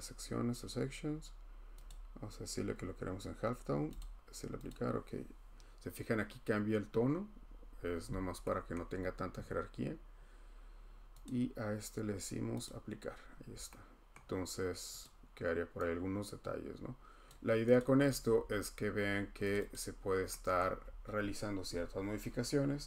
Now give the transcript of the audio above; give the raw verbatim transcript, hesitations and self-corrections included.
secciones o sections. Vamos a decirle que lo queremos en halftone. Decirle aplicar, ok. Se fijan aquí cambia el tono. Es nomás para que no tenga tanta jerarquía. Y a este le decimos aplicar. Ahí está. Entonces quedaría por ahí algunos detalles, ¿no? La idea con esto es que vean que se puede estar realizando ciertas modificaciones